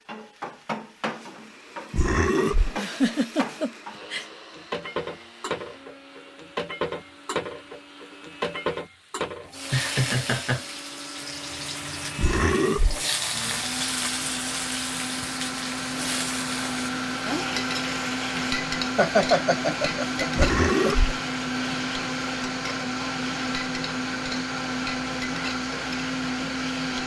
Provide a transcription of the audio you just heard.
(no speech)